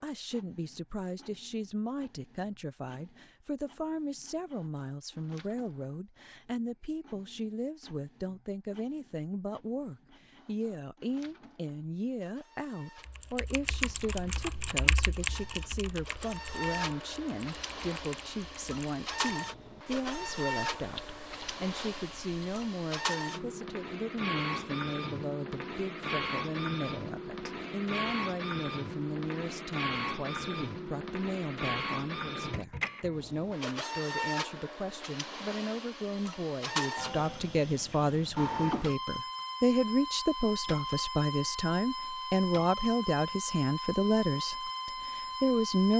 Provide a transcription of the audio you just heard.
I shouldn't be surprised if she's mighty countrified, for the farm is several miles from a railroad, and the people she lives with don't think of anything but work, year in and year out. Or if she stood on tiptoe so that she could see her plump, round chin, dimpled cheeks, and white teeth, the eyes were left out, and she could see no more of her inquisitive little nose than lay below the big freckle in the middle of it. A man riding over from the nearest town twice a week brought the mail back on horseback. There was no one in the store to answer the question but an overgrown boy who had stopped to get his father's weekly paper. They had reached the post office by this time, and Rob held out his hand for the letters. There was no